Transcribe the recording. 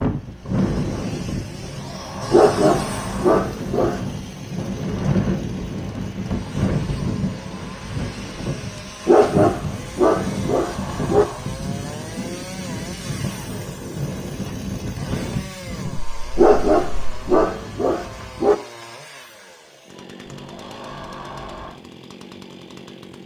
(no speech)